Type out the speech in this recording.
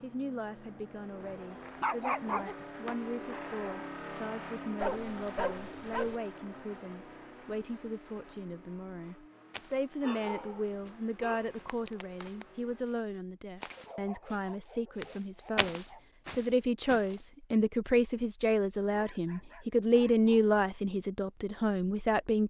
His new life had begun already, for that night one Rufus Dawes, charged with murder and robbery, lay awake in prison, waiting for the fortune of the morrow. Save for the man at the wheel and the guard at the quarter railing, he was alone on the deck, and crime a secret from his fellows, so that if he chose, and the caprice of his gaolers allowed him, he could lead a new life in his adopted home without being